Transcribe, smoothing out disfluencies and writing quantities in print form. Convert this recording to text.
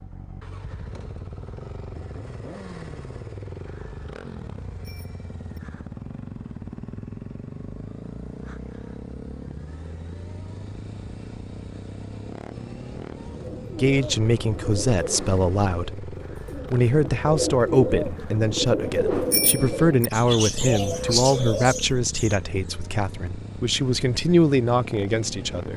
Engaged in making Cosette spell aloud. When he heard the house door open and then shut again, she preferred an hour with him to all her rapturous tete-a-tetes with Catherine, which she was continually knocking against each other.